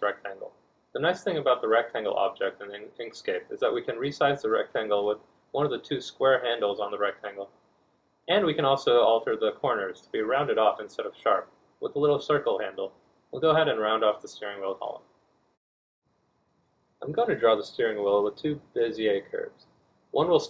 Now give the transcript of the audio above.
rectangle. The nice thing about the rectangle object in Inkscape is that we can resize the rectangle with one of the two square handles on the rectangle. And we can also alter the corners to be rounded off instead of sharp with a little circle handle. We'll go ahead and round off the steering wheel column. I'm going to draw the steering wheel with two Bezier curves. One will